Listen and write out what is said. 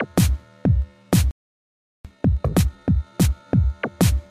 (no speech)